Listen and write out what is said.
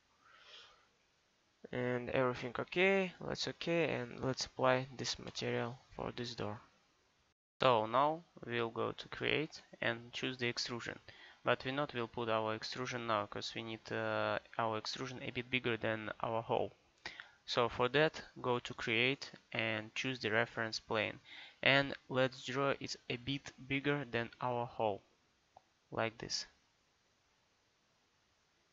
and everything okay. Let's okay, and let's apply this material for this door. So now we'll go to create and choose the extrusion, but we'll put our extrusion now, because we need our extrusion a bit bigger than our hole. So for that, go to create and choose the reference plane, and let's draw it a bit bigger than our hole, like this.